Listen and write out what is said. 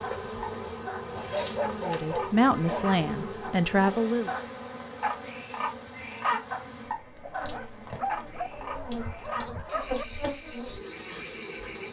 Mountainous lands and travel lily.